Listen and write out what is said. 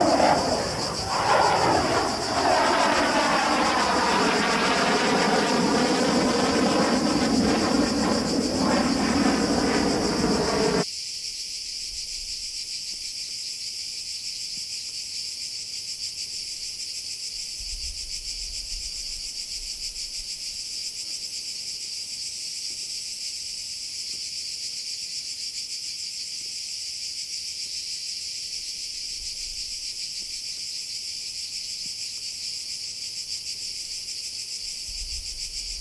(no speech)